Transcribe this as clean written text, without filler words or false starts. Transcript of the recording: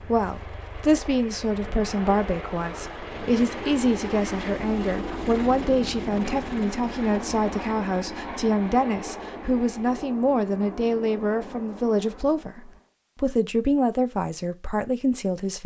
Well, this being the sort of person Barbaik was, it is easy to guess at her anger when one day she found Tephany talking outside the cowhouse to young Dennis, who was nothing more than a day labourer from the village of Plover. With a drooping leather visor partly concealed his